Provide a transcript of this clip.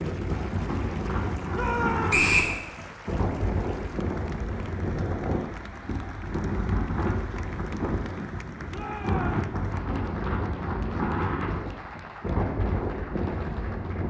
(no speech)